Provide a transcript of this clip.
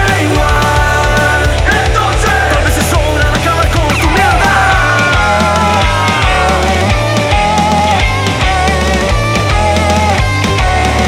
(no speech)